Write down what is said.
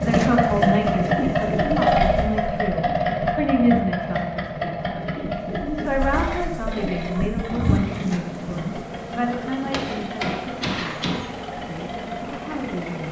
The couple might get pizza too surprisingly true. Her name is McDonald's Pizza. So I wrapped myself again and made a little lunch for me to cook. By the time I finished, I was pretty tired. Great. I'll probably do